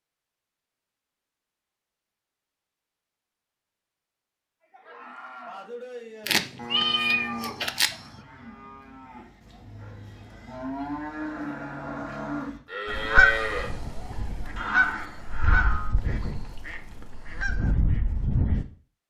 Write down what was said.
(no speech)